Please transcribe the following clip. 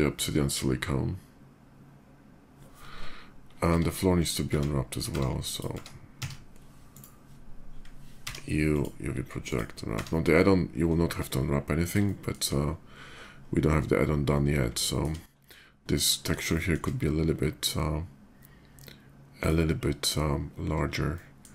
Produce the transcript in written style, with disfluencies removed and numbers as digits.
up to the unsilic cone. And the floor needs to be unwrapped as well, so UV project unwrap. Now the add-on, you will not have to unwrap anything, but we don't have the add-on done yet, so this texture here could be a little bit larger.